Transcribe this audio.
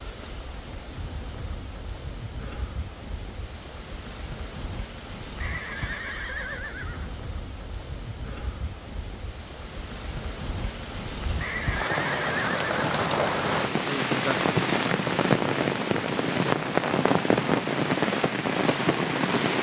(no speech)